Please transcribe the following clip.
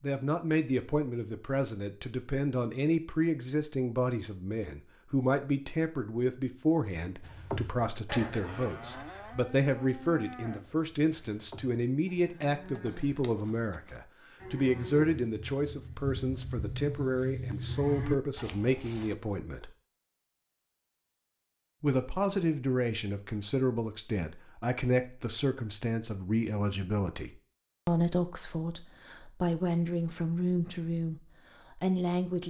They have not made the appointment of the President to depend on any pre-existing bodies of men who might be tampered with beforehand to prostitute their votes, but they have referred it in the first instance to an immediate act of the people of America, to be exerted in the choice of persons for the temporary and sole purpose of making the appointment. With a positive duration of considerable extent, I connect the circumstance of re-eligibility. On at Oxford, by wandering from room to room, and languidly